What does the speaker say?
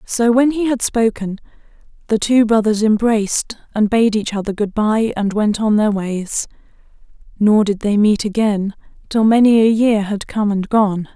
So when he had spoken, the 2 brothers embraced and bade each other goodbye and went on their ways. Nor did they meet again till many a year had come and gone.